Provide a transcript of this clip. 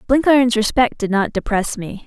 Blink Iron's respect did not depress me.